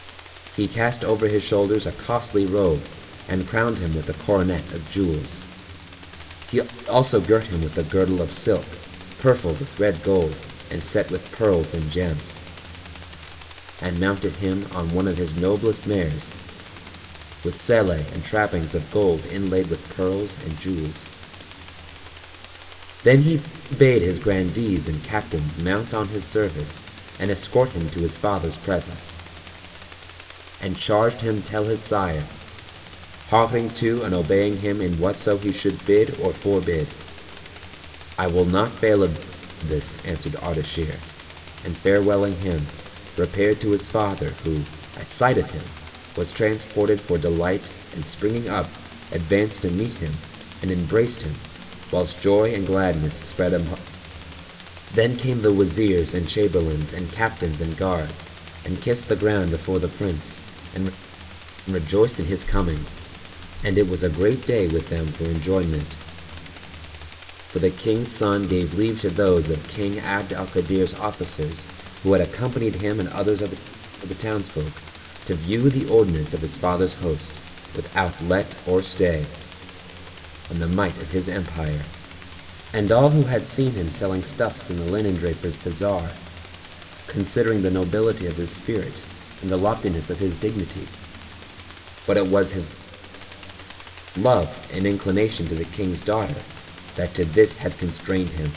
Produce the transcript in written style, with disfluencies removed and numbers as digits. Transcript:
He cast over his shoulders a costly robe and crowned him with a coronet of jewels. He also girt him with a girdle of silk, purfled with red gold and set with pearls and gems, and mounted him on one of his noblest mares, with sellay and trappings of gold inlaid with pearls and jewels. Then he bade his grandees and captains mount on his service and escort him to his father's presence, and charged him tell his sire, hearkening to and obeying him in whatso he should bid or forbid. I will not fail of this, answered Ardashir, and farewelling him, repaired to his father, who, at sight of him, was transported for delight, and springing up, advanced to meet him, and embraced him, whilst joy and gladness spread him. Then came the wazirs and chamberlains and captains and guards, and kissed the ground before the prince, and rejoiced in his coming, and it was a great day with them for enjoyment. For the king's son gave leave to those of King Abd al-Qadir's officers who had accompanied him and others of the townsfolk to view the ordinance of his father's host without let or stay, and the might of his empire. And all who had seen him selling stuffs in the linen draper's bazaar, considering the nobility of his spirit and the loftiness of his dignity. But it was his love and inclination to the king's daughter that to this had constrained him.